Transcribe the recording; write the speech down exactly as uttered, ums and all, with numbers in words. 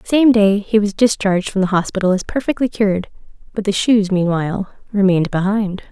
Same day, he was discharged from the hospital as perfectly cured, but the shoes, meanwhile, remained behind.